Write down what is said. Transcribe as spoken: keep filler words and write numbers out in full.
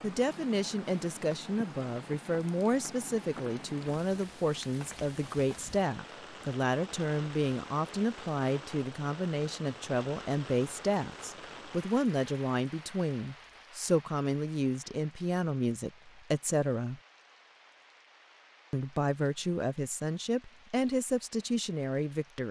The definition and discussion above refer more specifically to one of the portions of the great staff, the latter term being often applied to the combination of treble and bass staffs, with one ledger line between, so commonly used in piano music, et cetera. By virtue of his sonship and his substitutionary victory.